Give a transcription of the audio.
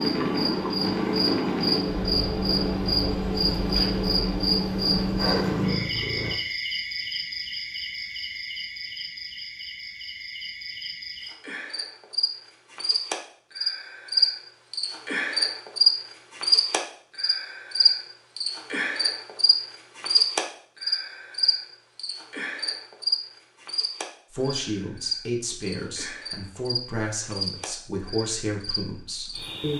Four shields, 8 spears, and 4 brass helmets with horsehair plumes.